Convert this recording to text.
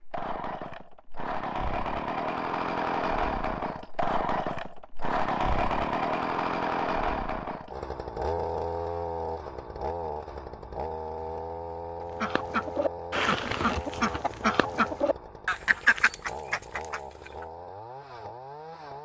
(no speech)